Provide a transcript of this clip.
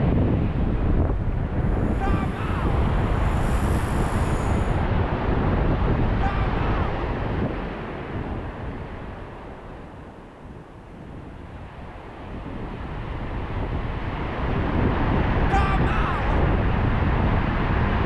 (no speech)